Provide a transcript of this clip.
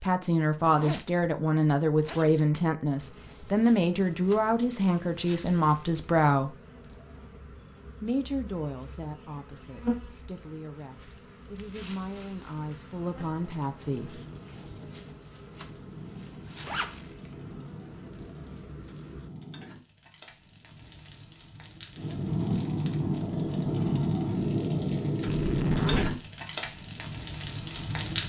Patsy and her father stared at one another with grave intentness. Then the Major drew out his handkerchief and mopped his brow. Major Doyle sat opposite, stiffly erect, with his admiring eyes full upon Patsy.